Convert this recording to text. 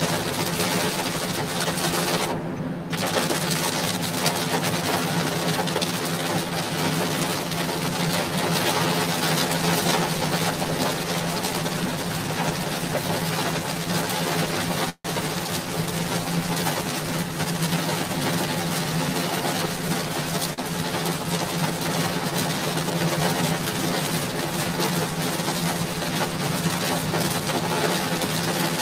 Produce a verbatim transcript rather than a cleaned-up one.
(no speech)